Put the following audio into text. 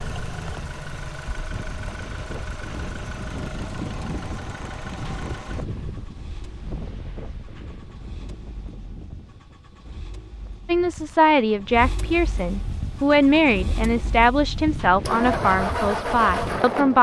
The society of Jack Pearson, who had married and established himself on a farm close by.